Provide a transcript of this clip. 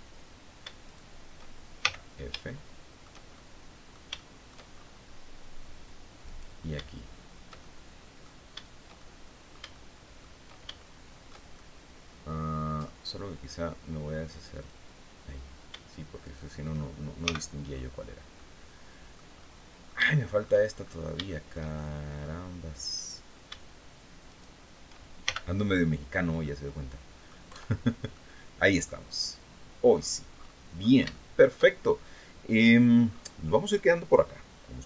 F y aquí. Solo que quizá me voy a deshacer ahí, sí, porque si no, no distinguía yo cuál era. Ay, me falta esta todavía, carambas. Ando medio mexicano hoy, ya se dio cuenta. Ahí estamos. Hoy sí. Bien, perfecto. Nos vamos a ir quedando por acá.